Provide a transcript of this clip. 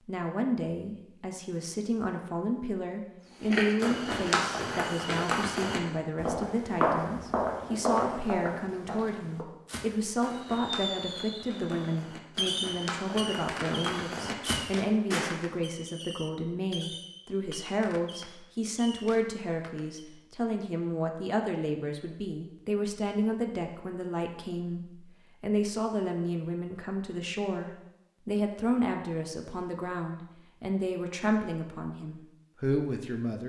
Now one day, as he was sitting on a fallen pillar in the ruined place that was now forsaken by the rest of the Titans, he saw a pair coming toward him. It was self-thought that had afflicted the women, making them troubled about their own looks, and envious of the graces of the Golden Maid. Through his heralds, he sent word to Heracles, telling him what the other labours would be. They were standing on the deck when the light came, and they saw the Lemnian women come to the shore. They had thrown Abderus upon the ground, and they were trampling upon him. Who, with your mother,